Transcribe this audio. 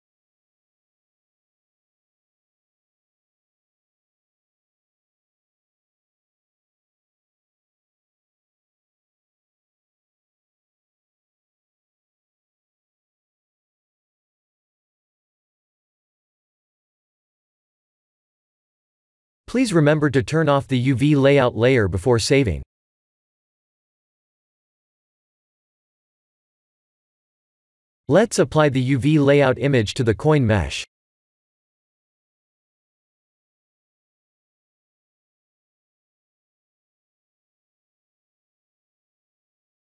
Please remember to turn off the UV layout layer before saving. Let's apply the UV layout image to the coin mesh.